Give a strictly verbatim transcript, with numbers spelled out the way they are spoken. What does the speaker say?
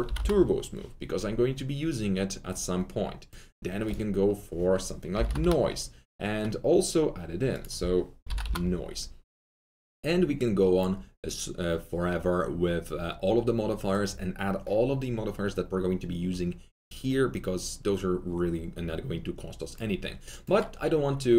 turbo smooth, because I'm going to be using it at some point. Then we can go for something like noise and also add it in, so noise. And we can go on uh, forever with uh, all of the modifiers and add all of the modifiers that we're going to be using here, because those are really not going to cost us anything. But I don't want to